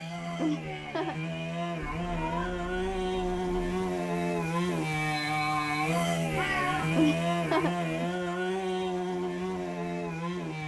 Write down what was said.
(no speech)